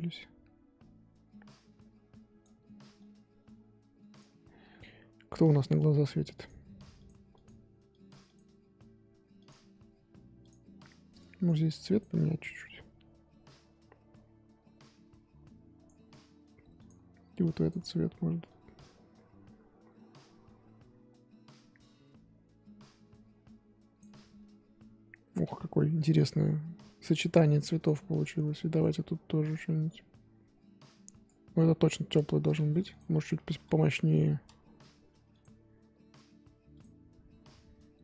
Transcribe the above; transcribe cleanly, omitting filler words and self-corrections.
Кто у нас на глаза светит? Ну, здесь цвет поменять чуть-чуть. И вот этот цвет может. Ух, какое интересное сочетание цветов получилось. И давайте тут тоже что-нибудь. Ну, это точно теплый должен быть. Может, чуть помощнее.